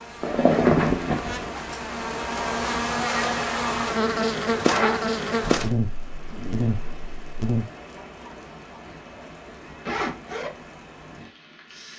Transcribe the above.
(no speech)